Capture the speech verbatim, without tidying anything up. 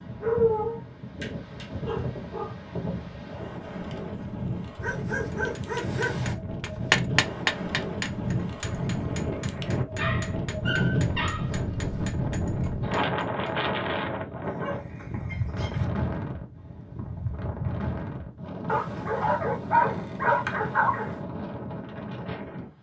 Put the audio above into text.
(no speech)